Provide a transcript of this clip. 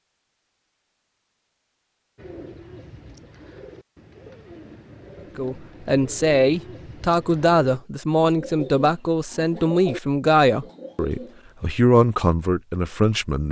Go and say, Taco Dada, this morning some tobacco was sent to me from Gaia. A Huron convert and a Frenchman